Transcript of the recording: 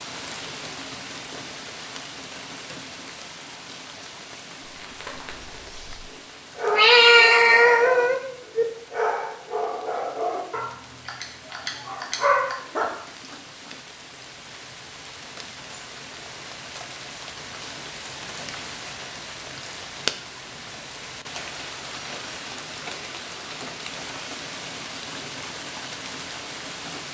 (no speech)